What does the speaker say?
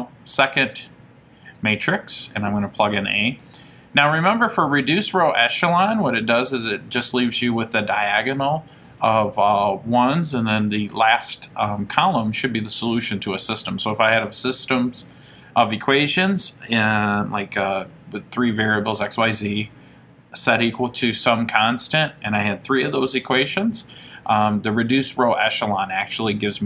second matrix, and I'm going to plug in A. Now remember, for reduced row echelon, what it does is it just leaves you with the diagonal of 1s, and then the last column should be the solution to a system. So if I had systems of equations and with 3 variables x, y, z set equal to some constant, and I had 3 of those equations, the reduced row echelon actually gives me